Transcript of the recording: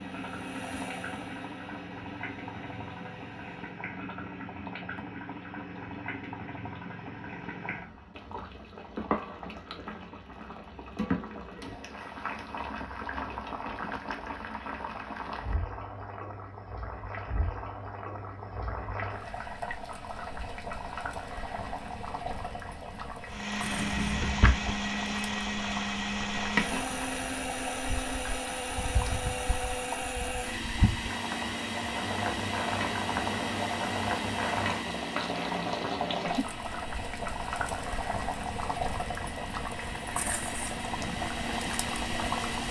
(no speech)